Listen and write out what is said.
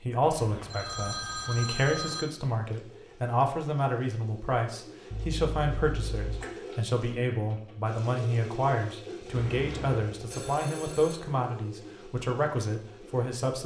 He also expects that, when he carries his goods to market and offers them at a reasonable price, he shall find purchasers, and shall be able, by the money he acquires, to engage others to supply him with those commodities which are requisite for his subsistence.